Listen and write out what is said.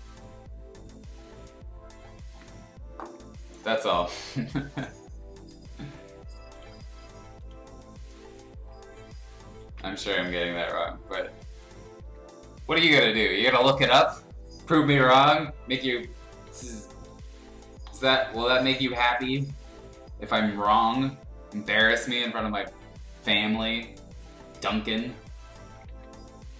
That's all. I'm sure I'm getting that wrong, but what are you gonna do? You gonna look it up? Prove me wrong? Make you... will that make you happy? If I'm wrong? Embarrass me in front of my family? Duncan?